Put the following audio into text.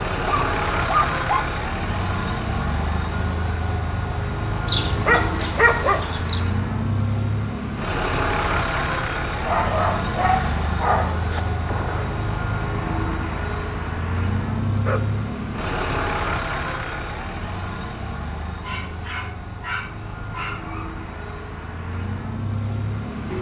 (no speech)